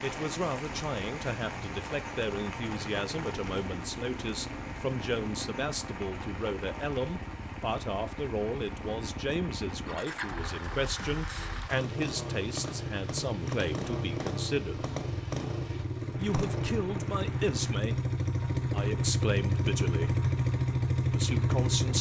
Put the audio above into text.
It was rather trying to have to deflect their enthusiasm at a moment's notice from Joan Sebastopol to Rhoda Ellam, but after all it was James's wife who was in question, and his tastes had some claim to be considered. "You have killed my Esme," I exclaimed bitterly. pursued Constance.